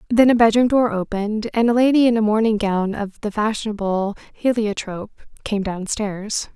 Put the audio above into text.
Then a bedroom door opened, and a lady in a morning gown of the fashionable heliotrope came downstairs.